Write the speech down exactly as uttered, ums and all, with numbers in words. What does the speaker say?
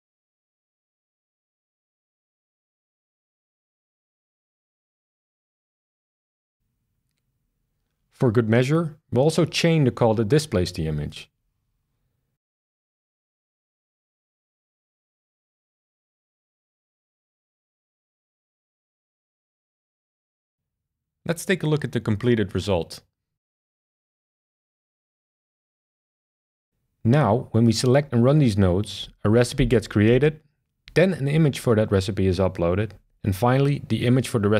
For good measure, we'll also chain the call that displays the image. Let's take a look at the completed result. Now, when we select and run these nodes, a recipe gets created, then an image for that recipe is uploaded, and finally the image for the recipe